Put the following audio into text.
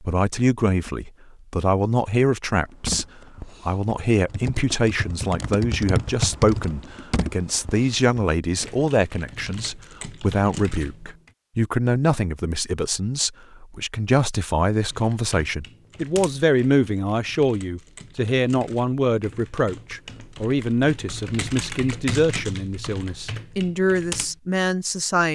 But I tell you gravely that I will not hear of traps. I will not hear imputations like those you have just spoken against these young ladies or their connections without rebuke. You can know nothing of the Miss Ibbotsons which can justify this conversation." It was very moving, I assure you, to hear not one word of reproach, or even notice of Miss Miskin's desertion in this illness. "Endure this man's society